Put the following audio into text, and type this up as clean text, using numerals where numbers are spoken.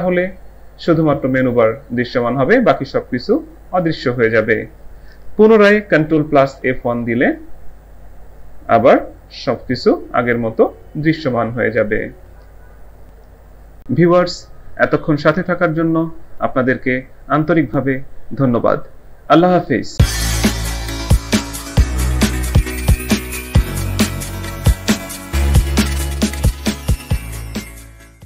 তাহলে শুধুমাত্র menu bar দৃশ্যমান হবে, বাকি সবকিছু অদৃশ্য হয়ে যাবে। পুনরায় Ctrl+F1 দিলে আবার সবকিছু আগের মতো দৃশ্যমান হয়ে যাবে। ভিউয়ার্স, এতক্ষণ সাথে থাকার জন্য আপনাদেরকে আন্তরিকভাবে ধন্যবাদ। আল্লাহ হাফেজ।